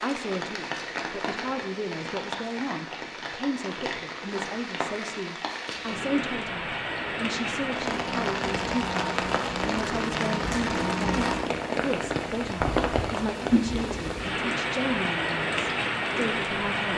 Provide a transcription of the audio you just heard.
I saw it all, but could hardly realise what was going on. It came so quickly and was over so soon. I so told her, and she saw that she carried those too far, and that I was going thinking about this, thought I, is my opportunity to teach Jane my ways. David and my home.